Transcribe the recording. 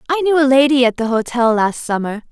I knew a lady at the hotel last summer.